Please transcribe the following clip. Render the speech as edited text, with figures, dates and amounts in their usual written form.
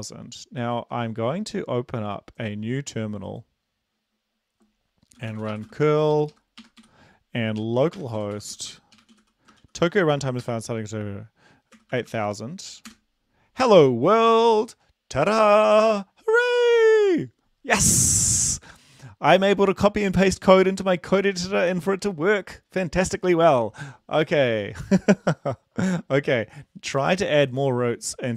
Now I'm going to open up a new terminal and run curl and localhost Tokyo runtime is found starting to 8000. Hello world! Ta-da! Hooray! Yes! I'm able to copy and paste code into my code editor and for it to work fantastically well. Okay. Okay. Try to add more routes and